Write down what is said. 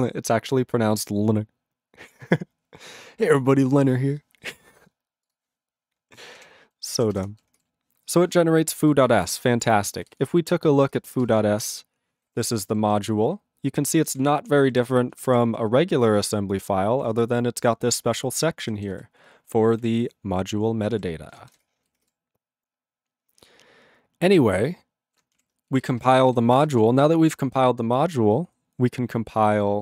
It's actually pronounced Leonard. Hey everybody, Leonard here. So dumb. So it generates foo.s. Fantastic. If we took a look at foo.s, this is the module. You can see it's not very different from a regular assembly file, other than it's got this special section here for the module metadata. Anyway, we compile the module. Now that we've compiled the module, we can compile